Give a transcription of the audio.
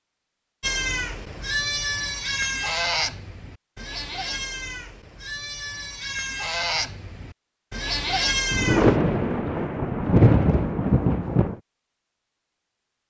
(no speech)